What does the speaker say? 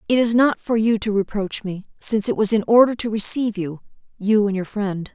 It is not for you to reproach me, since it was in order to receive you, you and your friend.